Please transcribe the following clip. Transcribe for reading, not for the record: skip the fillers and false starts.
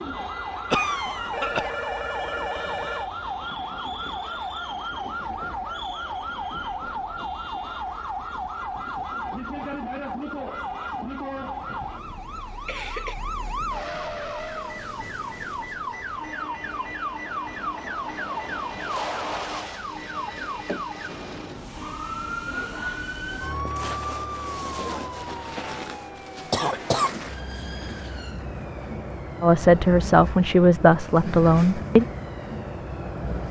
Ella said to herself when she was thus left alone.